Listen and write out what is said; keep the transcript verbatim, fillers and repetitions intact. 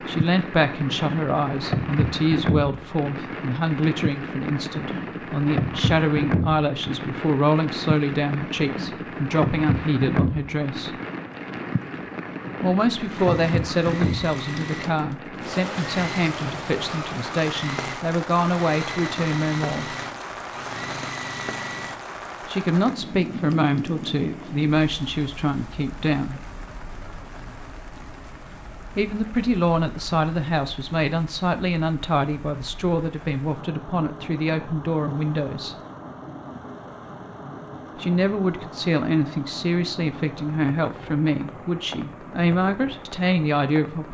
She leant back and shut her eyes, and the tears welled forth and hung glittering for an instant on the shadowing eyelashes before rolling slowly down her cheeks and dropping unheeded on her dress. Almost before they had settled themselves into the car, sent from Southampton to fetch them to the station, they were gone away to return no more. She could not speak for a moment or two for the emotion she was trying to keep down. Even the pretty lawn at the side of the house was made unsightly and untidy by the straw that had been wafted upon it through the open door and windows. She never would conceal anything seriously affecting her health from me, would she? Eh, Margaret? Entertaining the idea of